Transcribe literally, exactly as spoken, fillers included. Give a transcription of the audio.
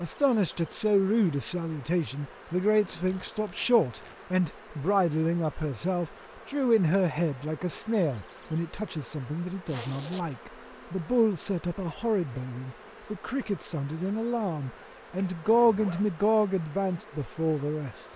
Astonished at so rude a salutation, the great Sphinx stopped short, and, bridling up herself, drew in her head like a snail when it touches something that it does not like. The bull set up a horrid bellowing, the cricket sounded an alarm, and Gog and Magog advanced before the rest.